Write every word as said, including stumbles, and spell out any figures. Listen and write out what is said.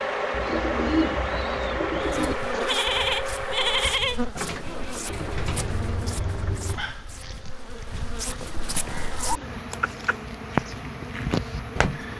(no speech)